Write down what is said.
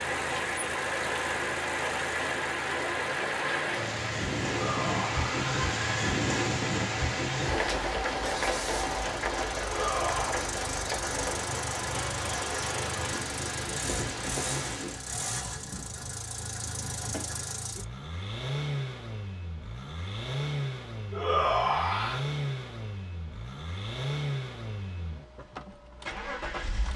(no speech)